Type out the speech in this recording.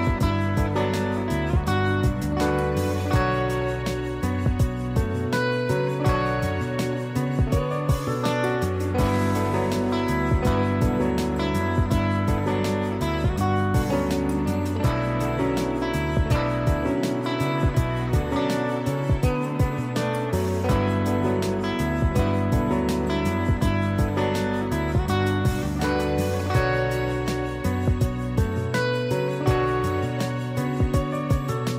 (no speech)